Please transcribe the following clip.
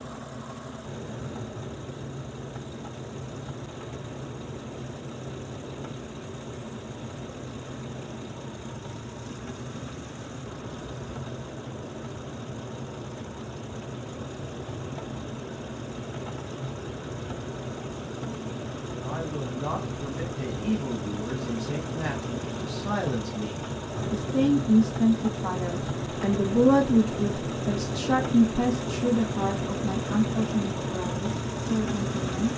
Not permit the evildoers in St. Matthew to silence me. The same instant he fired, and the bullet which was sharply passed through the heart of my unfortunate friend, Sir Anthony,